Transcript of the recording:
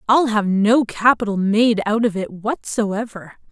I'll have no capital made out of it whatsoever.